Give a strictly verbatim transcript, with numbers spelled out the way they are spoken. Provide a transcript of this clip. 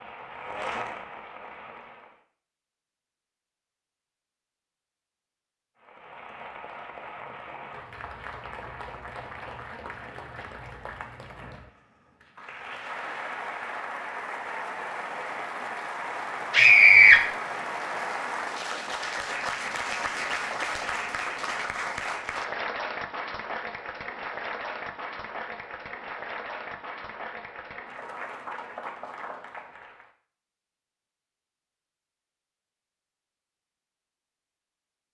(no speech)